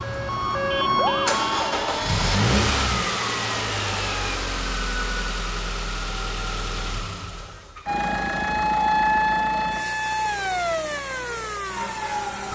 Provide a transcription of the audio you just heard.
(no speech)